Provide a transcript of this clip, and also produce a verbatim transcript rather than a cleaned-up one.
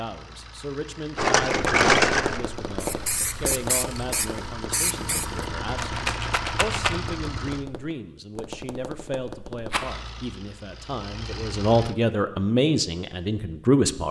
hours. So Richmond tried to this with us, carrying on imaginary conversations with her in her absence, or sleeping and dreaming dreams in which she never failed to play a part, even if at times it was an altogether amazing and incongruous part.